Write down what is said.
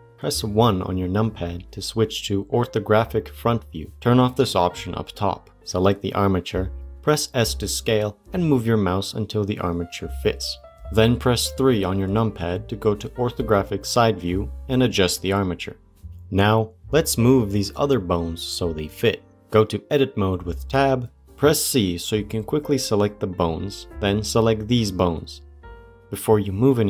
Press 1 on your numpad to switch to orthographic front view. Turn off this option up top. Select the armature, press S to scale, and move your mouse until the armature fits. Then press 3 on your numpad to go to orthographic side view and adjust the armature. Now, let's move these other bones so they fit. Go to edit mode with tab, press C so you can quickly select the bones, then select these bones. Before you move any